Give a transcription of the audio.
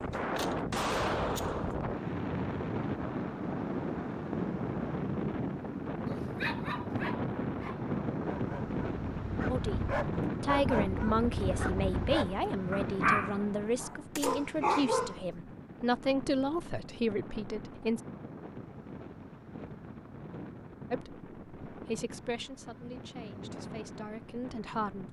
Tiger and monkey as he may be, I am ready to run the risk of being introduced to him. Nothing to laugh at, he repeated. His expression suddenly changed, his face darkened and hardened.